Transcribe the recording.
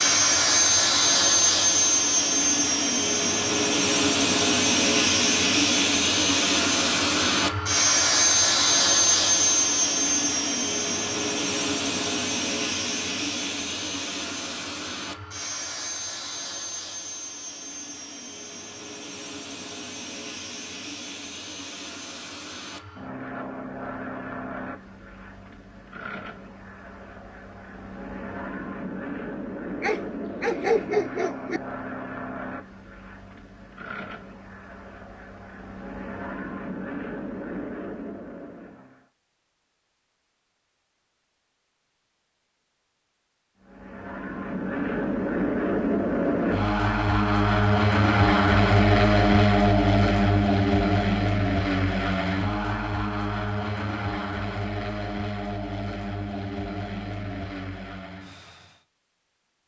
(no speech)